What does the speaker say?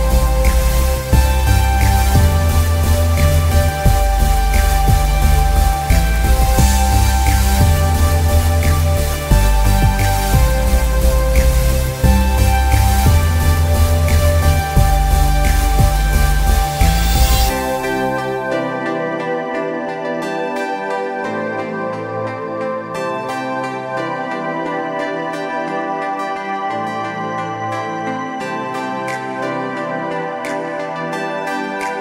(no speech)